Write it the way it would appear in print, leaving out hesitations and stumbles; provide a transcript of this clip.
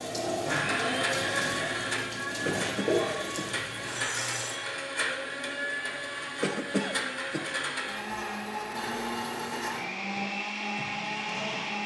(no speech)